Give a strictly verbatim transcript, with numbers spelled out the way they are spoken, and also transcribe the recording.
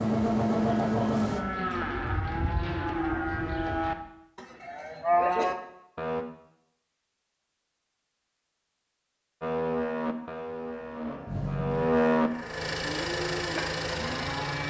(no speech)